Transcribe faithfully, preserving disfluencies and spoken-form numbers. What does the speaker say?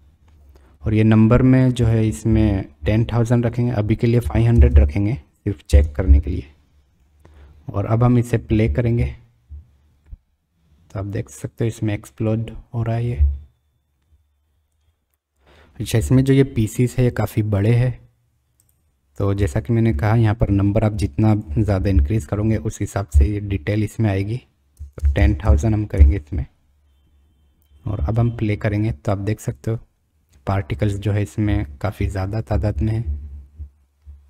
और ये नंबर में जो है इसमें टेन थाउजेंड रखेंगे, अभी के लिए फाइव हंड्रेड रखेंगे सिर्फ चेक करने के लिए। और अब हम इसे प्ले करेंगे तो आप देख सकते हो इसमें एक्सप्लोड हो रहा है ये। अच्छा, इसमें जो ये पीसीस है ये काफ़ी बड़े हैं, तो जैसा कि मैंने कहा यहाँ पर नंबर आप जितना ज़्यादा इंक्रीज़ करोगे उस हिसाब से ये डिटेल इसमें आएगी। तो टेन थाउजेंड हम करेंगे इसमें और अब हम प्ले करेंगे तो आप देख सकते हो पार्टिकल्स जो है इसमें काफ़ी ज़्यादा तादाद में है।